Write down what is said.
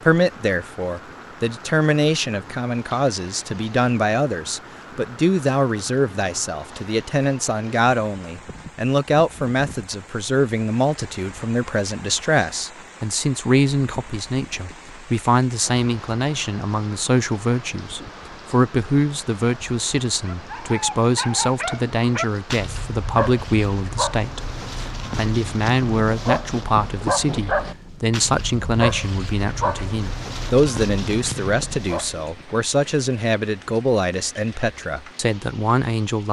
Permit, therefore, the determination of common causes to be done by others, but do thou reserve thyself to the attendance on God only, and look out for methods of preserving the multitude from their present distress. And since reason copies nature, we find the same inclination among the social virtues, for it behooves the virtuous citizen to expose himself to the danger of death for the public weal of the state. And if man were a natural part of the city, then such inclination would be natural to him. Those that induced the rest to do so were such as inhabited Gobolitis and Petra, said that one angel